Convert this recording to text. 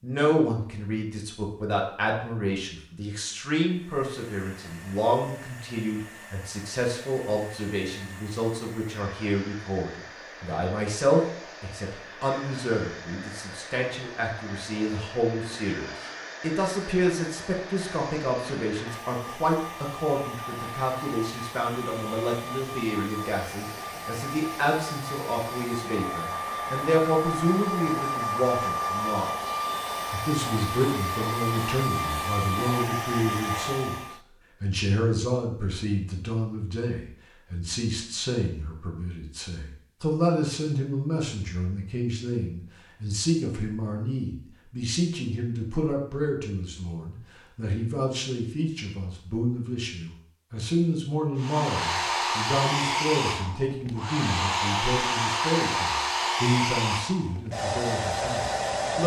No one can read this book without admiration for the extreme perseverance and long continued and successful observation, the results of which are here recorded, and I myself accept unreservedly the substantial accuracy of the whole series. It thus appears that spectroscopic observations are quite accordant with the calculations founded on the molecular theory of gases as to the absence of aqueous vapor, and therefore presumably of liquid water from Mars. This was written from an eternity by the will of the creator of souls, and Scheherazade perceived the dawn of day, and ceased saying her permitted say. So let us send him a messenger in the king's name, and seek of him our need, beseeching him to put up prayer to his Lord, that he vouchsafe each of us boon of issue. As soon as morning morrowed, he got his clothes, and taking the demon which we took in his grave, being found seated at the door of the house.